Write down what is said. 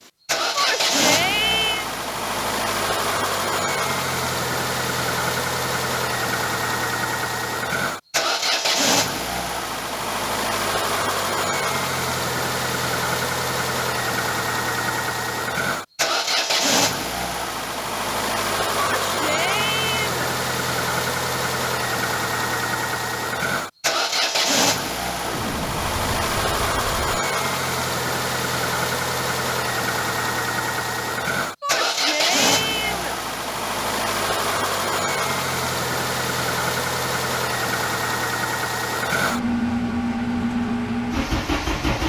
(no speech)